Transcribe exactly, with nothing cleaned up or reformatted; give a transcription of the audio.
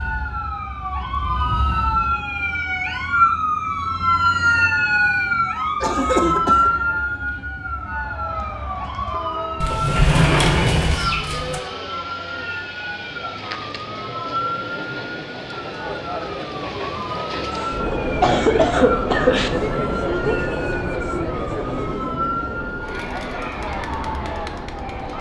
(no speech)